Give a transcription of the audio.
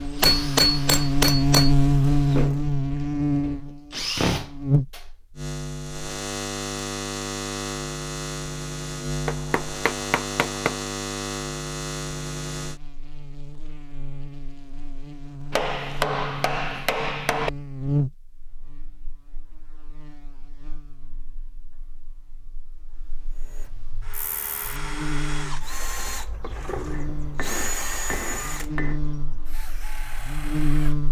(no speech)